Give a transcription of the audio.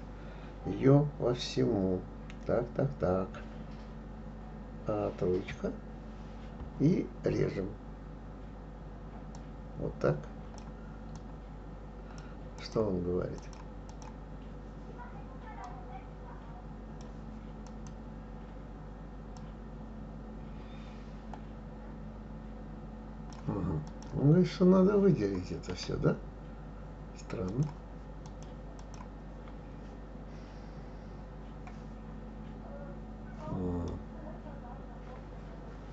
Ее во всему. Так. Троечка. И режем. Вот так. Что он говорит? Он говорит, что надо выделить это все, да? Странно.